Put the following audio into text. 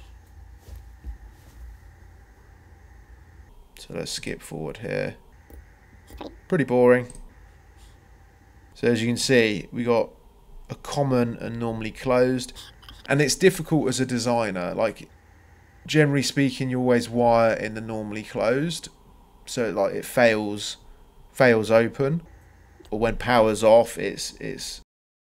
So let's skip forward here. Pretty boring. So as you can see, we got a common and normally closed. And it's difficult as a designer. Like, generally speaking, you always wire in the normally closed. So like it fails open. Or when power's off, it's